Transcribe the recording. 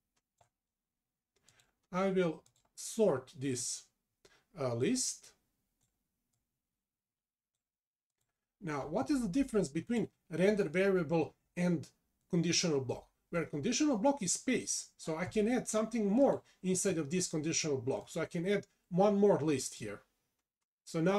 I will sort this list. Now, what is the difference between render variable and conditional block? Where conditional block is space, so I can add something more inside of this conditional block. So I can add one more list here. So now